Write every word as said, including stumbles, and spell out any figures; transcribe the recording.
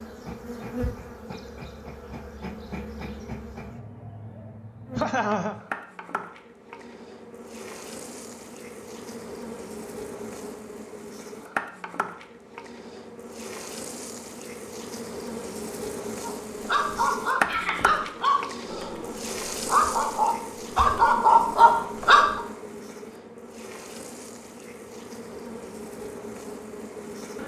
(no speech)